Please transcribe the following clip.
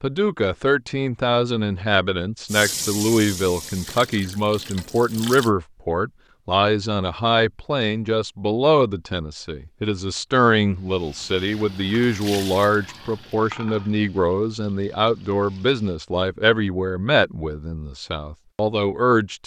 Paducah, 13,000 inhabitants, next to Louisville, Kentucky's most important river port, lies on a high plain just below the Tennessee. It is a stirring little city with the usual large proportion of Negroes and the outdoor business life everywhere met with in the South. Although urged